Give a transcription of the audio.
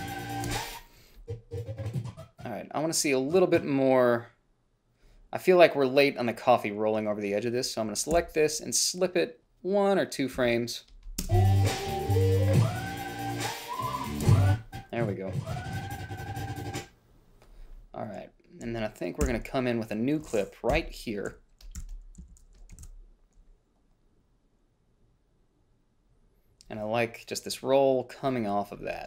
Alright, I want to see a little bit more. I feel like we're late on the coffee rolling over the edge of this, so I'm going to select this and slip it 1 or 2 frames. There we go. Alright, and then I think we're going to come in with a new clip right here. And I like just this roll coming off of that.